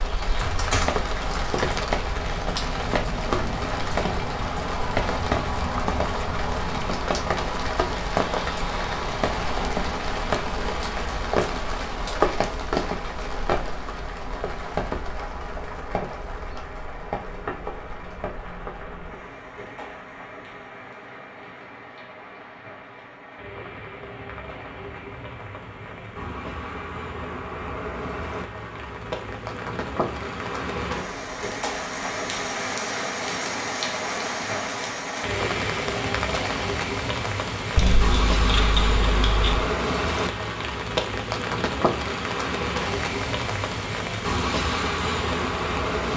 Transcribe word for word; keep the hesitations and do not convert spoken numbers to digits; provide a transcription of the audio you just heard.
(no speech)